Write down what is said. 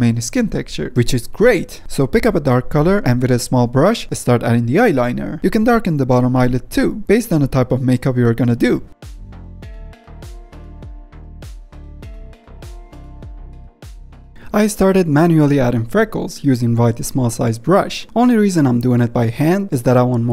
main skin texture, which is great. So pick up a dark color and with a small brush, start adding the eyeliner. You can darken the bottom eyelid too, based on the type of makeup you're gonna do. I started manually adding freckles using white small size brush. Only reason I'm doing it by hand is that I want more